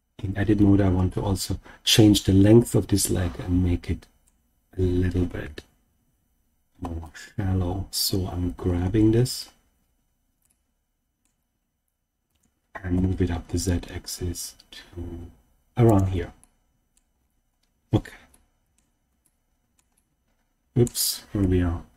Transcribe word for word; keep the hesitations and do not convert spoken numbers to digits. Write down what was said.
In edit mode, I want to also change the length of this leg and make it a little bit more shallow. So I'm grabbing this and move it up the z-axis to around here. Okay. Oops, here we are.